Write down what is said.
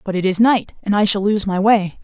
But it is night, and I shall lose my way.